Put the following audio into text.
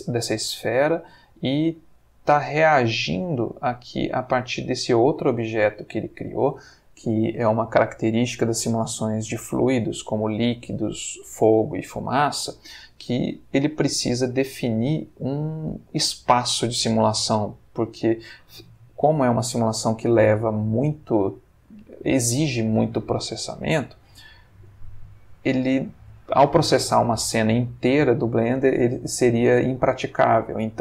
dessa esfera e está reagindo aqui a partir desse outro objeto que ele criou, que é uma característica das simulações de fluidos, como líquidos, fogo e fumaça, que ele precisa definir um espaço de simulação, porque como é uma simulação que exige muito processamento, ele, ao processar uma cena inteira do Blender, ele seria impraticável.